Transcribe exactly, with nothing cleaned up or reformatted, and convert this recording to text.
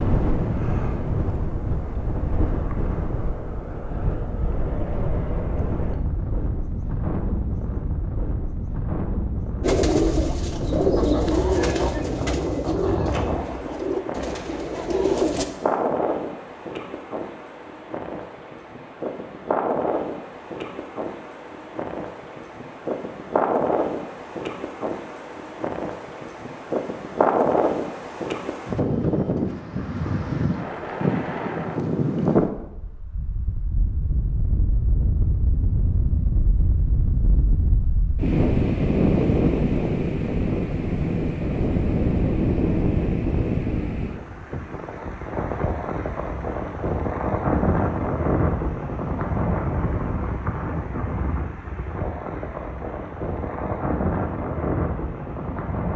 (no speech)